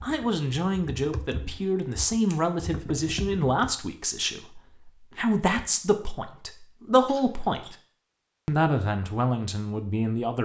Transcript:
I was enjoying the joke that appeared in the same relative position in last week's issue. Now that's the point. The whole point. In that event, Wellington would be in the other